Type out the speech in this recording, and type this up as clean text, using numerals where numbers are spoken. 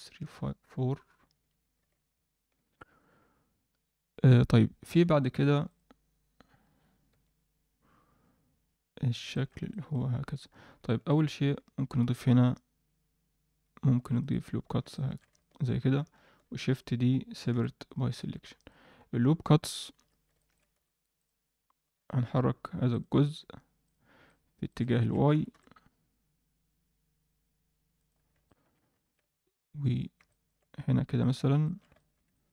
3 5 4. طيب في بعد كده الشكل اللي هو هكذا. طيب اول شيء ممكن نضيف هنا، ممكن نضيف لوب كاتس زي كده، وشيفت دي سيبرت باي سيلكشن. اللوب كاتس هنحرك هذا الجزء في اتجاه الواي وهنا كده مثلا